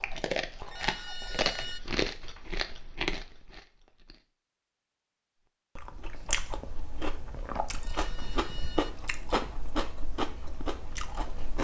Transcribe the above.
(no speech)